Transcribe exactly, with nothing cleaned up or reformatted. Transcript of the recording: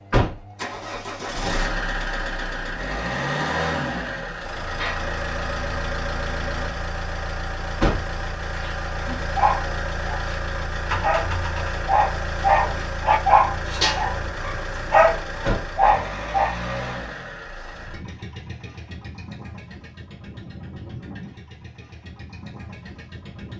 (no speech)